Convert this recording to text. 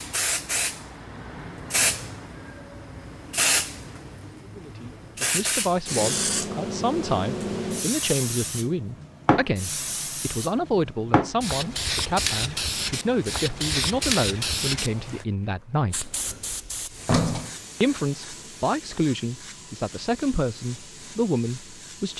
This device was, at some time, in the chambers of Mu Inn. Again, it was unavoidable that someone, the cabman, should know that Geoffrey was not alone when he came to the inn that night. The inference, by exclusion, is that the second person, the woman, was